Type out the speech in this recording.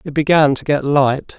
It began to get light.